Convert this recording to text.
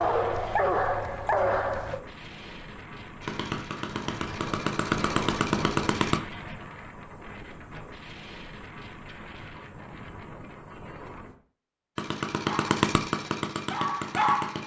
(no speech)